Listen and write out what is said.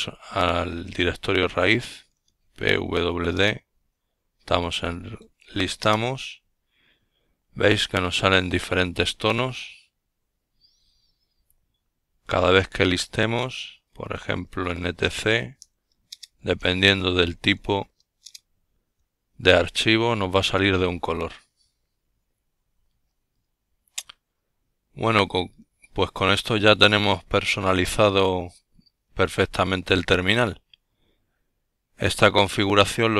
al directorio raíz pwd, estamos en listamos, veis que nos salen diferentes tonos. Cada vez que listemos, por ejemplo en etc, dependiendo del tipo de archivo nos va a salir de un color. Bueno, pues con esto ya tenemos personalizado perfectamente el terminal. Esta configuración